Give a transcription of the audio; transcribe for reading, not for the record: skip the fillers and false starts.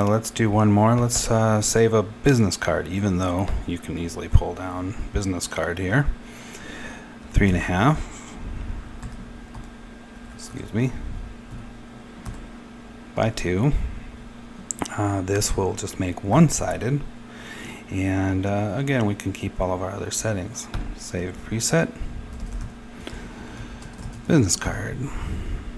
Let's do one more. Let's save a business card, even though you can easily pull down business card here. 3.5. Excuse me. By 2. This will just make one-sided. And again, we can keep all of our other settings. Save preset. Business card.